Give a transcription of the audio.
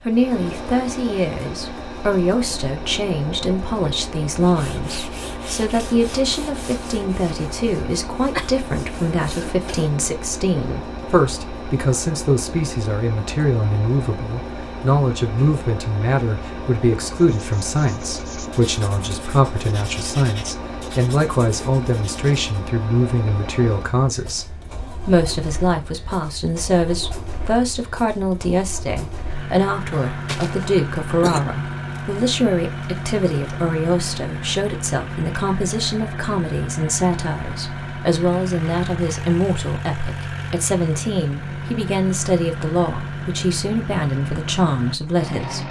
For nearly 30 years, Ariosto changed and polished these lines, so that the edition of 1532 is quite different from that of 1516. First, because since those species are immaterial and immovable, knowledge of movement and matter would be excluded from science, which knowledge is proper to natural science, and likewise all demonstration through moving and material causes. Most of his life was passed in the service first of Cardinal d'Este, and afterward of the Duke of Ferrara. The literary activity of Ariosto showed itself in the composition of comedies and satires, as well as in that of his immortal epic. At 17, he began the study of the law, which he soon abandoned for the charms of letters.